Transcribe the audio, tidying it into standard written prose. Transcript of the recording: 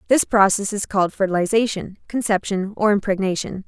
This process is called fertilization, conception, or impregnation.